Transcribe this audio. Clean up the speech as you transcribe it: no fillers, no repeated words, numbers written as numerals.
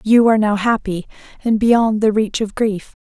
You are now happy and beyond the reach of grief.